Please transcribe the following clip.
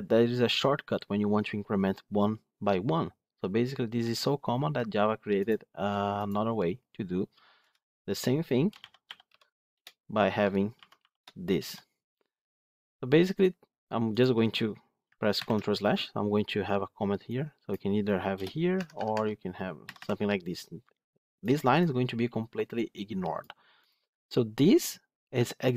there is a shortcut when you want to increment 1 by 1. So basically this is so common that Java created another way to do the same thing by having this. So basically I'm just going to press Ctrl/. I'm going to have a comment here, so you can either have it here or you can have something like this. This line is going to be completely ignored. So this is